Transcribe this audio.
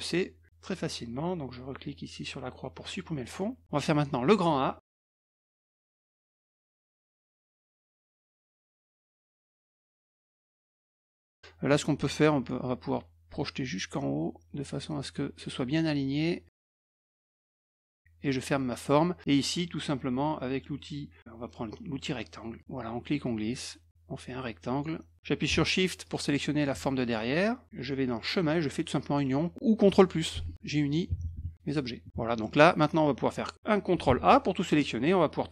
c'est très facilement, donc je reclique ici sur la croix pour supprimer le fond. On va faire maintenant le grand A. Là, ce qu'on peut faire, on va pouvoir projeter jusqu'en haut, de façon à ce que ce soit bien aligné. Et je ferme ma forme. Et ici, tout simplement, avec l'outil, on va prendre l'outil rectangle. Voilà, on clique, on glisse, on fait un rectangle. J'appuie sur Shift pour sélectionner la forme de derrière. Je vais dans Chemin et je fais tout simplement Union ou CTRL+. J'ai uni mes objets. Voilà, donc là, maintenant, on va pouvoir faire un CTRL A pour tout sélectionner. On va pouvoir